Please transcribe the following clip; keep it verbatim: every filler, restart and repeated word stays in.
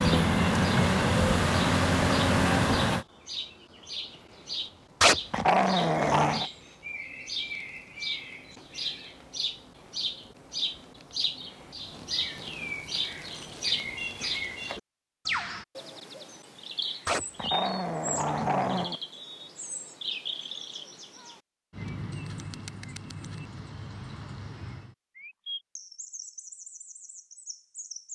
(no speech)